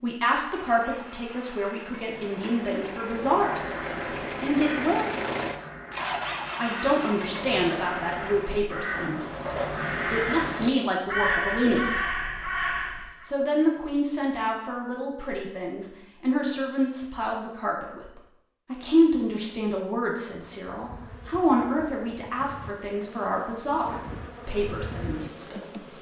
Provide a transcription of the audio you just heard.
We asked the carpet to take us where we could get Indian things for bazaars, and it will. I don't understand about that blue paper, said Mrs. Gold. It looks to me like the work of a lunatic. So then the Queen sent out for little pretty things, and her servants piled the carpet with them. I can't understand a word, said Cyril. How on earth are we to ask for things for our bazaar? Paper, said Mrs. Gold.